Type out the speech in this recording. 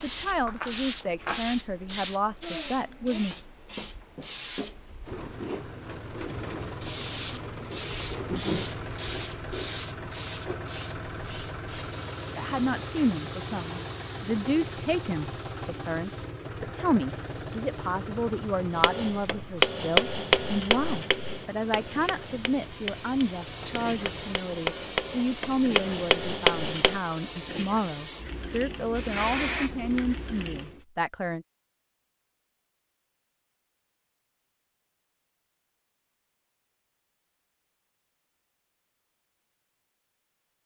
The child for whose sake Clarence Hervey had lost his bet was me. I had not seen him for some weeks. "The deuce take him," said Clarence. "But tell me, is it possible that you are not in love with her still, and why? But as I cannot submit to your unjust charge of humility, will you tell me when you are to be found in town, and to-morrow Sir Philip and all his companions knew that Clarence